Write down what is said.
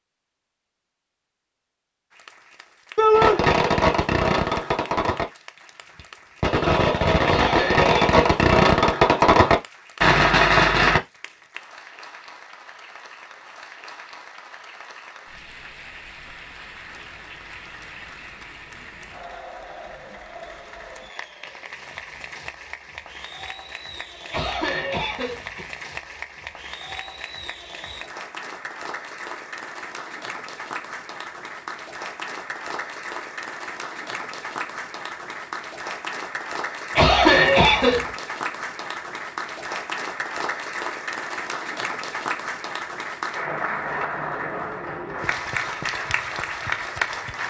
(no speech)